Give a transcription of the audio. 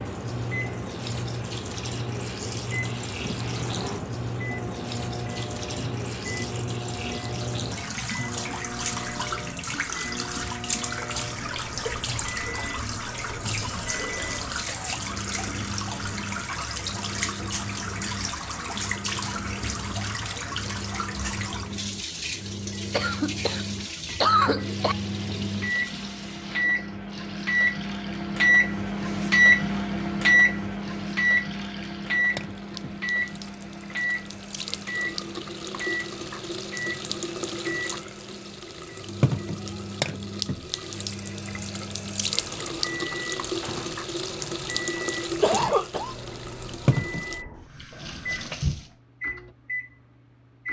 (no speech)